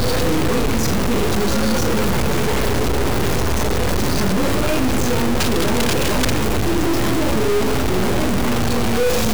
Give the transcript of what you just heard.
(no speech)